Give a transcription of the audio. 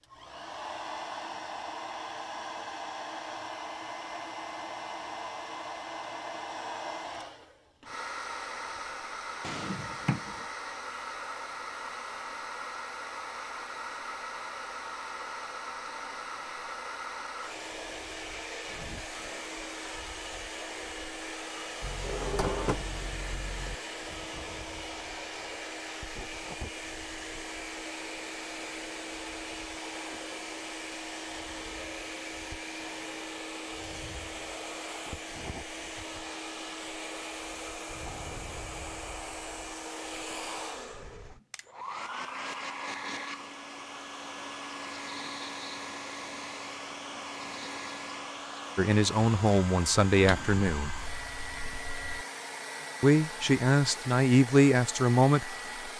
In his own home one Sunday afternoon. "We?" she asked naively after a moment.